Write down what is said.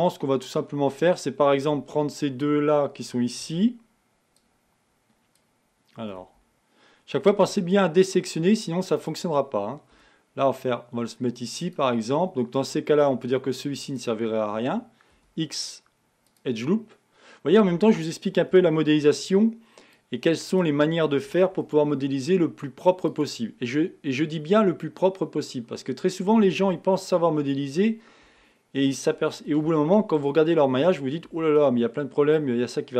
Ce qu'on va tout simplement faire, c'est par exemple prendre ces deux-là qui sont ici. Alors, chaque fois, pensez bien à désectionner, sinon ça ne fonctionnera pas. Hein. Là, on va le se mettre ici, par exemple. Donc, dans ces cas-là, on peut dire que celui-ci ne servirait à rien. X, edge loop. Vous voyez, en même temps, je vous explique un peu la modélisation et quelles sont les manières de faire pour pouvoir modéliser le plus propre possible. Et je dis bien le plus propre possible, parce que très souvent, les gens, ils pensent savoir modéliser. Et au bout d'un moment, quand vous regardez leur maillage, vous vous dites « Oh là là, mais il y a plein de problèmes, il y a ça qui va